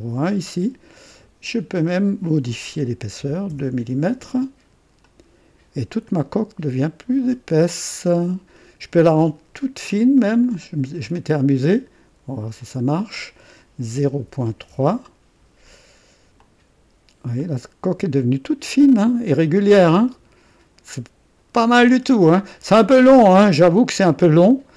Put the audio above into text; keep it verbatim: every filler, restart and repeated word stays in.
Voilà, ici. Je peux même modifier l'épaisseur, deux millimètres. Et toute ma coque devient plus épaisse. Je peux la rendre toute fine même. Je, je m'étais amusé. On va voir si ça marche. zéro virgule trois. Oui, la coque est devenue toute fine hein, et régulière. Hein. C'est pas mal du tout. Hein. C'est un peu long, hein. J'avoue que c'est un peu long.